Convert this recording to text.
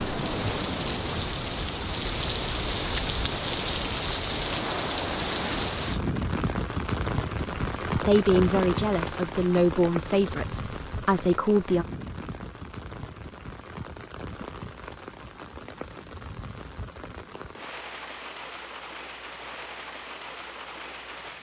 They being very jealous of the low-born favourites, as they called the